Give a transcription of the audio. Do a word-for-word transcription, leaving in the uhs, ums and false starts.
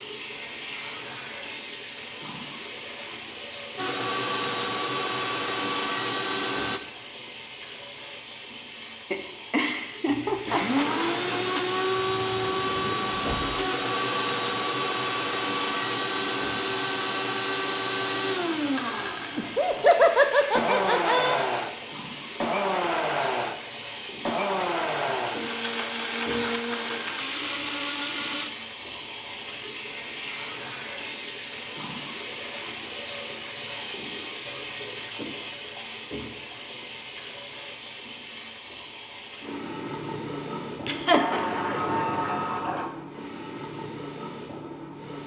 (no speech)